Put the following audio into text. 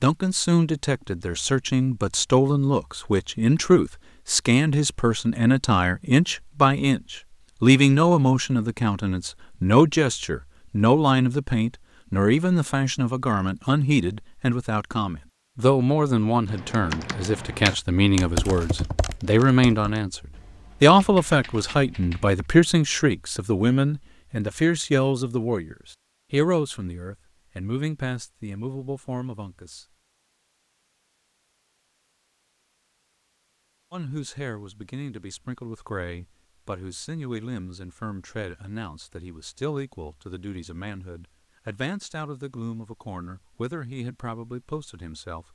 Duncan soon detected their searching but stolen looks, which, in truth, scanned his person and attire inch by inch, leaving no emotion of the countenance, no gesture, no line of the paint, nor even the fashion of a garment unheeded and without comment. Though more than one had turned, as if to catch the meaning of his words, they remained unanswered. The awful effect was heightened by the piercing shrieks of the women and the fierce yells of the warriors. He arose from the earth, and moving past the immovable form of Uncas, one whose hair was beginning to be sprinkled with gray, but whose sinewy limbs and firm tread announced that he was still equal to the duties of manhood, advanced out of the gloom of a corner whither he had probably posted himself,